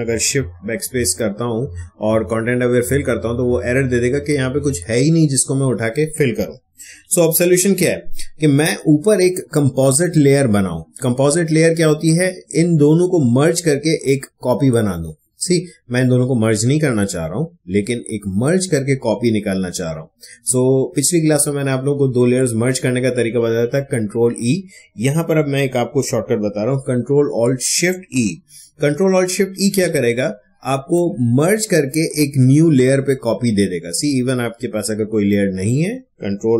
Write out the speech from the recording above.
अगर shift backspace करता हूं और कंटेंट अवेयर फिल करता हूं तो वो एरर दे देगा कि यहाँ पे कुछ है ही नहीं जिसको मैं उठा के फिल करूं। सो अब सोल्यूशन क्या है कि मैं ऊपर एक कंपोजिट लेयर बनाऊं। कंपोजिट लेयर क्या होती है, इन दोनों को मर्ज करके एक कॉपी बना दूं। मैं इन दोनों को मर्ज नहीं करना चाह रहा हूं, लेकिन एक मर्ज करके कॉपी निकालना चाह रहा हूं। सो पिछली क्लास में मैंने आप लोगों को 2 लेयर्स मर्ज करने का तरीका बताया था, कंट्रोल ई। यहां पर अब मैं एक आपको शॉर्टकट बता रहा हूं, कंट्रोल ऑल्ट शिफ्ट ई। कंट्रोल ऑल्ट शिफ्ट ई क्या करेगा, आपको मर्ज करके एक न्यू लेयर पे कॉपी दे देगा। इवन आपके पास अगर कोई लेयर नहीं है, कंट्रोल